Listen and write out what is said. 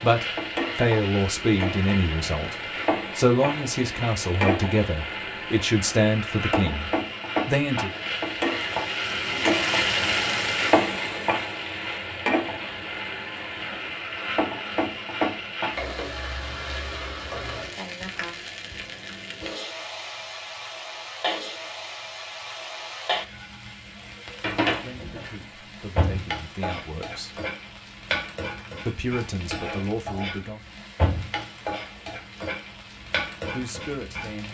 but fail or speed in any result. So long as his castle held together, it should stand for the king. They entered. For the making of the artworks. The Puritans, but the lawfully begotten, whose spirit they